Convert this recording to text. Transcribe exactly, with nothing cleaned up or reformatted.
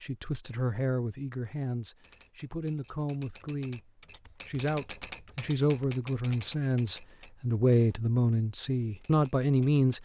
She twisted her hair with eager hands. She put in the comb with glee. She's out, and she's over the glittering sands, and away to the moaning sea. Not by any means